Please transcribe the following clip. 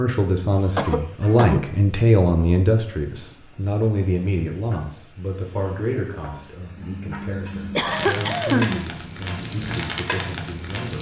commercial dishonesty alike entail on the industrious not only the immediate loss, but the far greater cost of weakened character, increased efficiency,